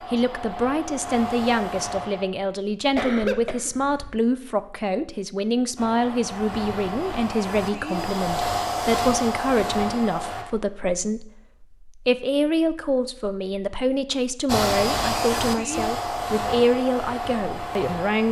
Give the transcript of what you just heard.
He looked the brightest and the youngest of living elderly gentlemen, with his smart blue frock coat, his winning smile, his ruby ring, and his ready compliment. That was encouragement enough for the present. If Ariel calls for me in the pony chase tomorrow, I thought to myself, with Ariel I go, and rang